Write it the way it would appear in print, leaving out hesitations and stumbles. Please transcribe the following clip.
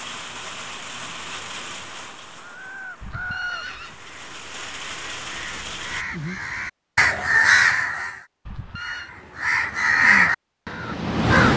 (no speech)